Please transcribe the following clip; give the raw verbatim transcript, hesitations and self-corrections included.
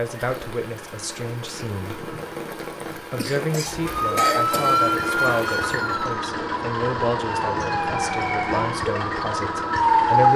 I was about to witness a strange scene. Observing the seafloor, I saw that it swelled at certain points, and low bulges that were infested with limestone deposits, and a